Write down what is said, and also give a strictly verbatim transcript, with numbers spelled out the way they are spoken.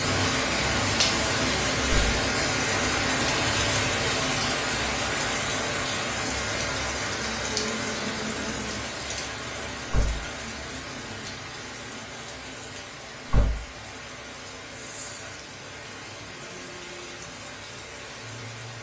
(no speech)